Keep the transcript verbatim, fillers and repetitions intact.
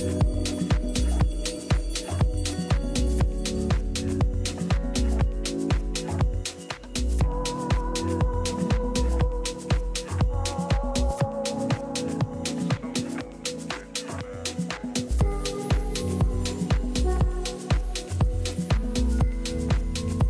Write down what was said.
(no speech)